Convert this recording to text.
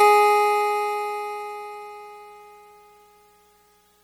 (no speech)